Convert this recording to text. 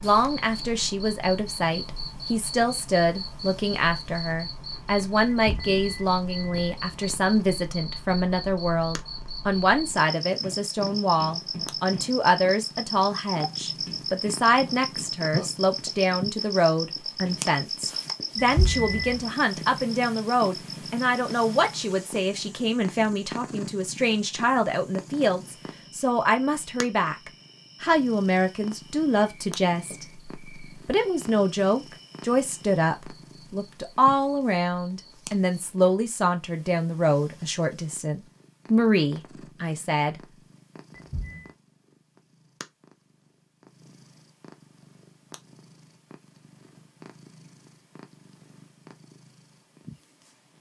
Long after she was out of sight, he still stood, looking after her, as one might gaze longingly after some visitant from another world. On one side of it was a stone wall, on two others a tall hedge, but the side next her sloped down to the road, unfenced. Then she will begin to hunt up and down the road, and I don't know what she would say if she came and found me talking to a strange child out in the fields, so I must hurry back. How you Americans do love to jest. But it was no joke. Joyce stood up, looked all around, and then slowly sauntered down the road a short distance. "Marie," I said.